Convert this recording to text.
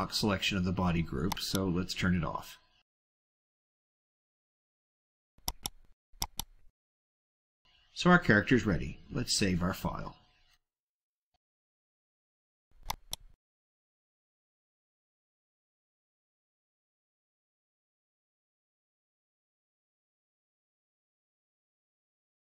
selection of the body group, so let's turn it off. So our character is ready. Let's save our file.